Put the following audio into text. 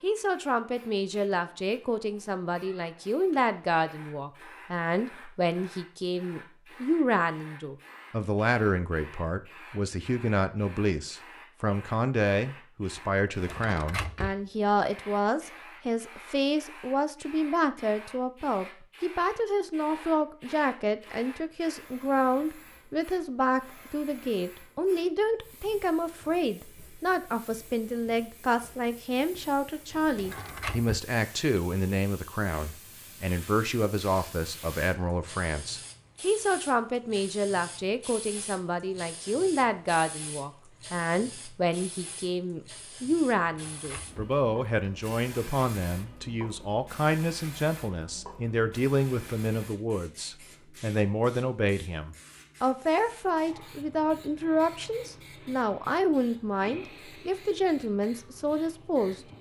He saw Trumpet Major Loveday courting somebody like you in that garden walk, and when he came, you ran into. Of the latter, in great part, was the Huguenot noblesse, from Condé, who aspired to the crown. And here it was, his face was to be battered to a pulp. He patted his Norfolk jacket and took his ground with his back to the gate. Only don't think I'm afraid. Not of a spindle-legged cuss like him, shouted Charlie. He must act, too, in the name of the crown, and in virtue of his office of Admiral of France. He saw Trumpet Major Loveday courting somebody like you in that garden walk, and when he came, you ran into. Roubaud had enjoined upon them to use all kindness and gentleness in their dealing with the men of the woods, and they more than obeyed him. A fair fight without interruptions? Now, I wouldn't mind if the gentleman's so disposed.